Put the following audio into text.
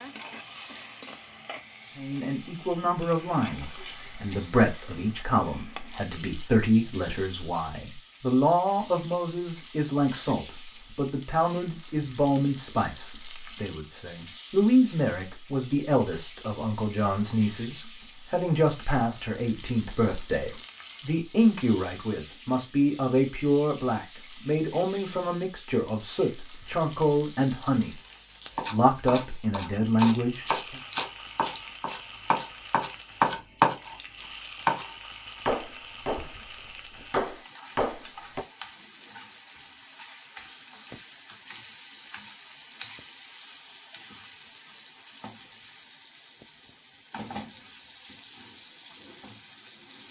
Contain an equal number of lines, and the breadth of each column had to be 30 letters wide. The law of Moses is like salt, but the Talmud is balm and spice, they would say. Louise Merrick was the eldest of Uncle John's nieces, having just passed her 18th birthday. The ink you write with must be of a pure black, made only from a mixture of soot, charcoal, and honey, locked up in a dead language.